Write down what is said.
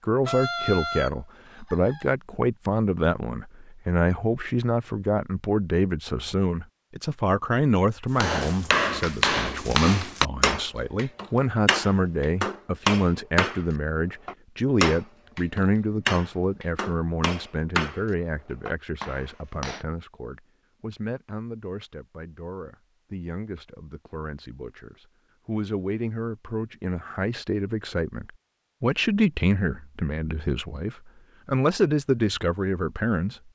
Girls are kittle cattle, but I've got quite fond of that one, and I hope she's not forgotten poor David so soon. It's a far cry north to my home, said the Scotch woman, thawing slightly. One hot summer day, a few months after the marriage, Juliet, returning to the consulate after a morning spent in very active exercise upon a tennis court, was met on the doorstep by Dora, the youngest of the Clarency butchers, who was awaiting her approach in a high state of excitement. "What should detain her?" demanded his wife, "unless it is the discovery of her parents."